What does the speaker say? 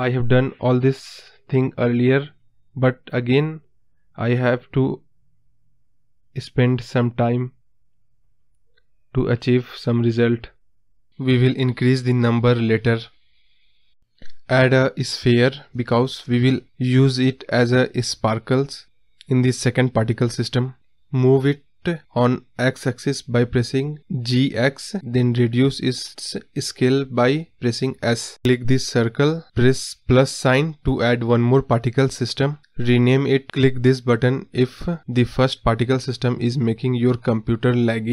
I have done all this thing earlier, but again I have to spend some time to achieve some result. We will increase the number later. Add a sphere because we will use it as a sparkles in the second particle system. Move it on x-axis by pressing GX, then reduce its scale by pressing S. Click this circle, press plus sign to add one more particle system. Rename it. Click this button if the first particle system is making your computer laggy.